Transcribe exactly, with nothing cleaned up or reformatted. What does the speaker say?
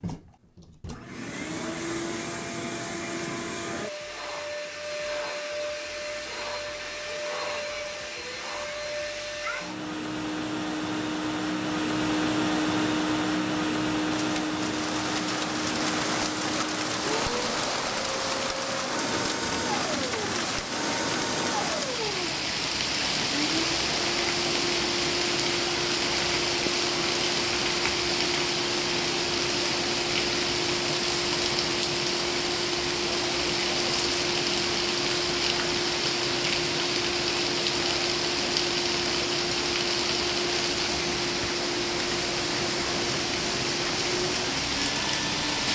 (no speech)